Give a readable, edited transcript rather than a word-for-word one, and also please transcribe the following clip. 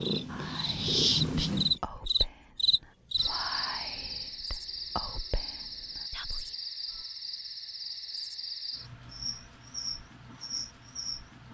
eyes open, wide open.